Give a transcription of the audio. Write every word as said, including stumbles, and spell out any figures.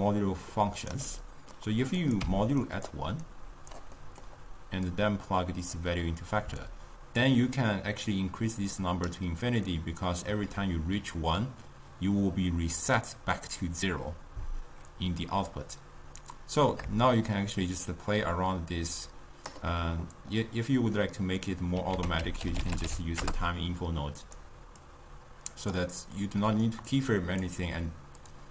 modulo functions. So if you modulo at one and then plug this value into factor, then you can actually increase this number to infinity, because every time you reach one, you will be reset back to zero in the output. So now you can actually just play around this. Um, if you would like to make it more automatic, you can just use the time info node, so that you do not need to keyframe anything, and